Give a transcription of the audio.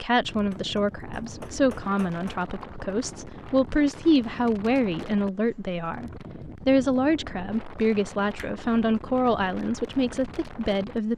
catch one of the shore crabs, so common on tropical coasts, will perceive how wary and alert they are. There is a large crab, Birgus latra, found on coral islands which makes a thick bed of the